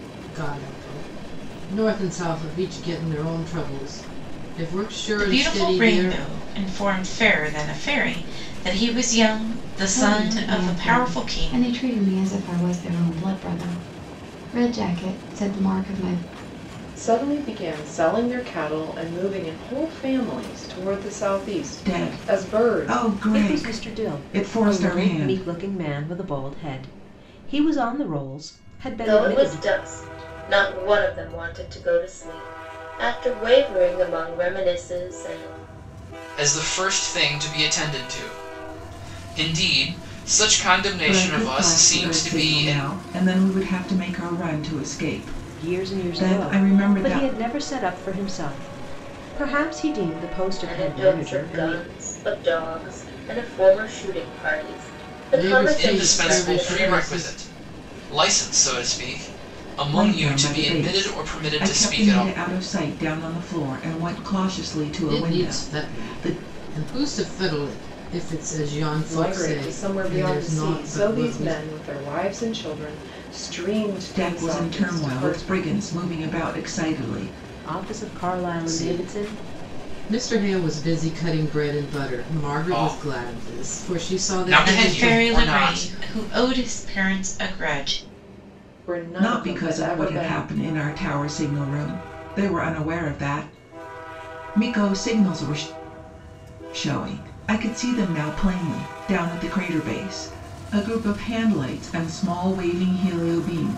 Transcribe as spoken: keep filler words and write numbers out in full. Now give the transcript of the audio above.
God, north and south have each getting their own troubles. If work's sure the beautiful rainbow informed Fairer than a Fairy that he was young, the son of a powerful king. And they treated me as if I was their own blood brother. Red Jacket said the mark of my... suddenly began selling their cattle and moving in whole families toward the southeast. Dad. As birds. Oh, great. It was Mister Dill. It forced our hand. A meek-looking man with a bald head. He was on the rolls, had been Though admitted. It was dusk, not one of them wanted to go to sleep. After wavering among reminiscences and... as the first thing to be attended to. Indeed, such condemnation of us seems to be... now, and then we would have to make our run to escape. Years and years then ago, I remembered but that. He had never set up for himself. Perhaps he deemed the post of head manager of guns, of dogs, and of former shooting parties. The indispensable prerequisite, license, so to speak, among you to be admitted or permitted to speak at all. I kept the out of sight down on the floor and went cautiously to a window. The, and who's to fiddle it if it's as Jean Fouque said, somewhere beyond the sea? So these men with their wives and children streamed. Deck was in turmoil with brigands moving about excitedly. Office of Carlyle and Davidson. Mister Hale was busy cutting bread and butter. Margaret oh. was glad of this, for she saw that now the Fairy Lorraine, who owed his parents a grudge. Not because of what had happened in our tower signal room. They were unaware of that. Miko's signals were sh showing. I could see them now plainly, down at the crater base. A group of handlights and small waving helio beams